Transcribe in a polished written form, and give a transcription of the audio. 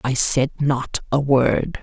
I said not a word.